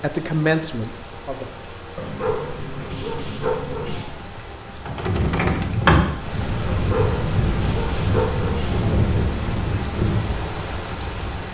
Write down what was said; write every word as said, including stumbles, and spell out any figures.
at the commencement of the